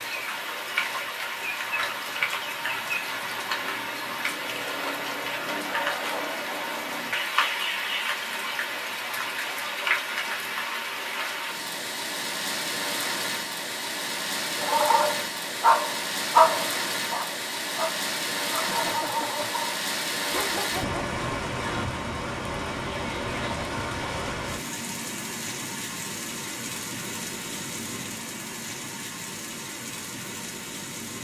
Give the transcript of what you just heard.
(no speech)